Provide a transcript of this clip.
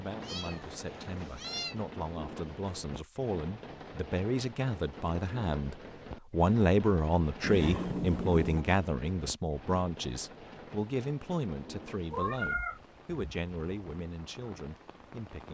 About the month of September, not long after the blossoms have fallen, the berries are gathered by the hand. One labourer on the tree, employed in gathering the small branches, will give employment to 3 below, who are generally women and children, in picking